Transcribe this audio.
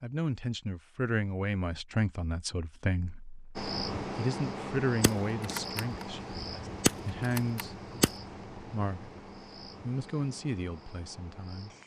I've no intention of frittering away my strength on that sort of thing. It isn't frittering away the strength, she realized. It hangs... Mark, we must go and see the old place sometime.